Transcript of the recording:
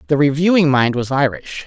The reviewing mind was Irish.